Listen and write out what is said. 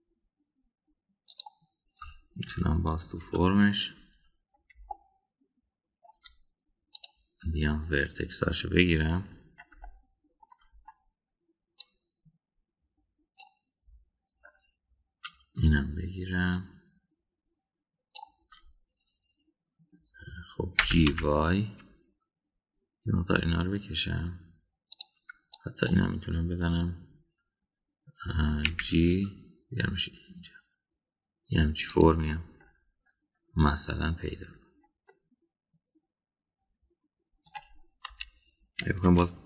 میتونم باز تو فرمش بیام ورتکساشو بگیرم. اینم بگیرم. خب جی وای یه مقدار اینا رو بکشم. حتی اینا میتونم بزنم جی بیارمش اینجا. یه همچی فرمی هم مثلا پیدا. بکنم باز